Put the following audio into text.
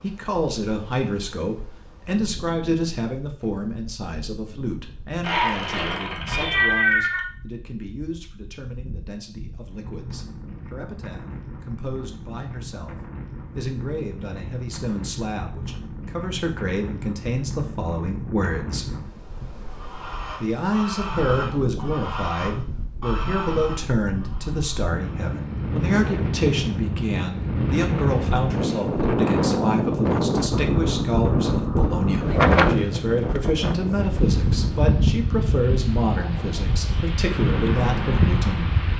He calls it a hydroscope, and describes it as having the form and size of a flute, and graduated in such wise that it can be used for determining the density of liquids. Her epitaph, composed by herself, is engraved on a heavy stone slab which covers her grave and contains the following words: "The eyes of her who is glorified were here below turned to the starry heaven." When the argumentation began, the young girl found herself pitted against 5 of the most distinguished scholars of Bologna. She is very proficient in metaphysics, but she prefers modern physics, particularly that of Newton.